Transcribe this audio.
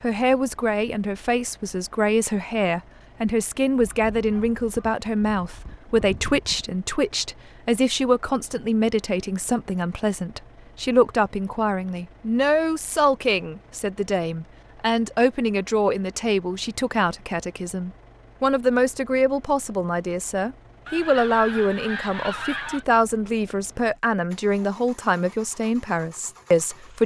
Her hair was grey, and her face was as grey as her hair, and her skin was gathered in wrinkles about her mouth, where they twitched and twitched, as if she were constantly meditating something unpleasant. She looked up inquiringly. "No sulking," said the dame, and, opening a drawer in the table, she took out a catechism. "One of the most agreeable possible, my dear sir. He will allow you an income of 50,000 livres per annum during the whole time of your stay in Paris. For